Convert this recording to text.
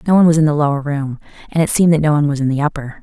No one was in the lower room, and it seemed that no one was in the upper.